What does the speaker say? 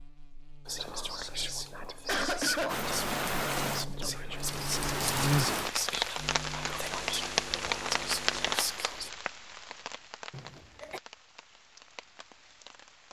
(no speech)